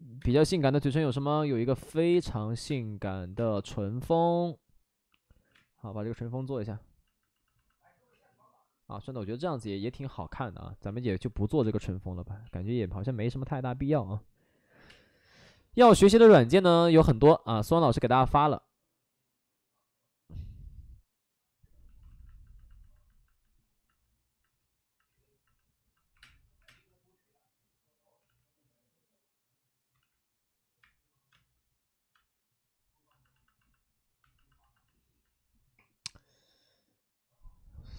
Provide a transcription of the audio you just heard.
比较性感的嘴唇有什么？有一个非常性感的唇峰。好，把这个唇峰做一下。啊，算了，我觉得这样子也挺好看的啊，咱们也就不做这个唇峰了吧，感觉也好像没什么太大必要啊。要学习的软件呢有很多啊，苏安老师给大家发了。